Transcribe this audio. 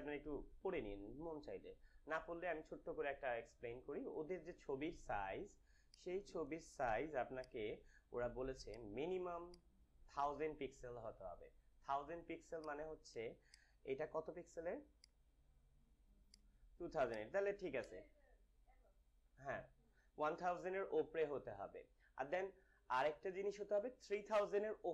আপনারা একটু পড়ে নিন মন চাইলে, না পড়লে আমি ছোট্ট করে একটা এক্সপ্লেইন করি। ওদের যে ছবির সাইজ, সেই ছবির সাইজ আপনাকে ওরা বলেছে মিনিমাম 1000 পিক্সেল হতে হবে। 1000 পিক্সেল মানে হচ্ছে এটা কত পিক্সেলের? 2000 এর। তাহলে ঠিক আছে, হ্যাঁ 1000 এর উপরে হতে হবে। আর দেন আরেকটা জিনিস হতে হবে 3000 এর